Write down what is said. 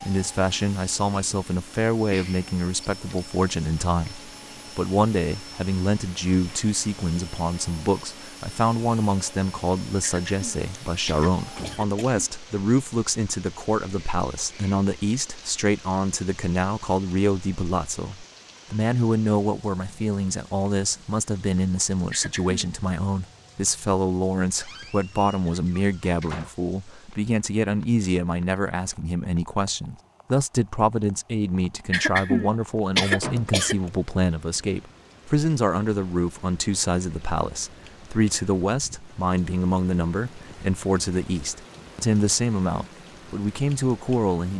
In this fashion, I saw myself in a fair way of making a respectable fortune in time. But one day, having lent a Jew 2 sequins upon some books, I found one amongst them called Le Sagesse by Charon. On the west, the roof looks into the court of the palace, and on the east, straight on to the canal called Rio di Palazzo. The man who would know what were my feelings at all this must have been in a similar situation to my own. This fellow Lawrence, who at bottom was a mere gabbling fool, began to get uneasy at my never asking him any questions. Thus did Providence aid me to contrive a wonderful and almost inconceivable plan of escape. Prisons are under the roof on 2 sides of the palace, 3 to the west, mine being among the number, and 4 to the east. To him the same amount, but we came to a quarrel and he